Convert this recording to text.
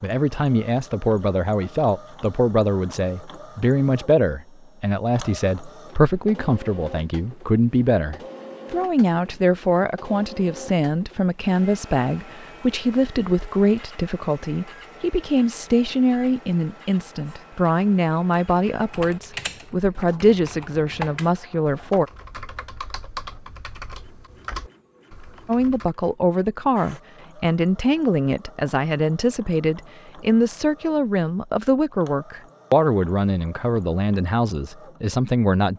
But every time he asked the poor brother how he felt, the poor brother would say, "Very much better." And at last he said, "Perfectly comfortable, thank you. Couldn't be better." Throwing out, therefore, a quantity of sand from a canvas bag, which he lifted with great difficulty, he became stationary in an instant, drawing now my body upwards with a prodigious exertion of muscular force, throwing the buckle over the car, and entangling it, as I had anticipated, in the circular rim of the wickerwork. Water would run in and cover the land and houses, is something we're not